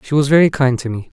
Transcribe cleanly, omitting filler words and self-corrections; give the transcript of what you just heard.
She was very kind to me.